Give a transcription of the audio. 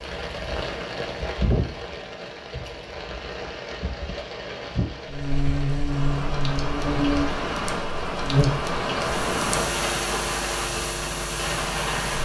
(no speech)